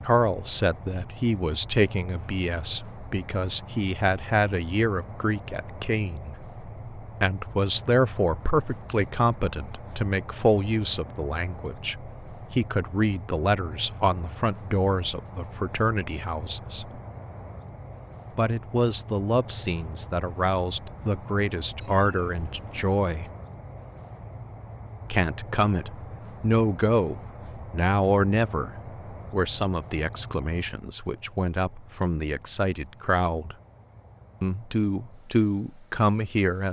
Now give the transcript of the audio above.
Carl said that he was taking a BS because he had had a year of Greek at Caen, and was therefore perfectly competent to make full use of the language. He could read the letters on the front doors of the fraternity houses. But it was the love scenes that aroused the greatest ardor and joy. "Can't come it," "No go," "Now or never," were some of the exclamations which went up from the excited crowd. To come here